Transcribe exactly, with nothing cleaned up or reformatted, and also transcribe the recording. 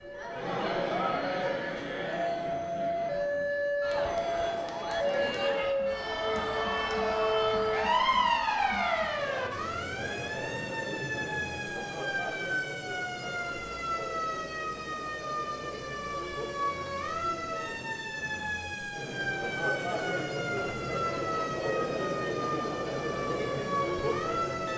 (no speech)